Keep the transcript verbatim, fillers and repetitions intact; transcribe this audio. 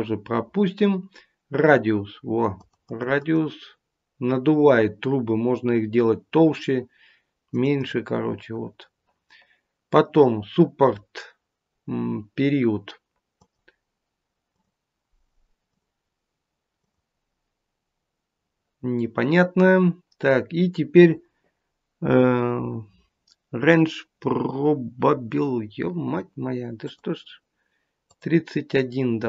Уже пропустим. Радиус. Во, радиус надувает трубы. Можно их делать толще, меньше, короче, вот. Потом суппорт период. Непонятно. Так, и теперь э, range probability. Мать моя, да что ж. тридцать один.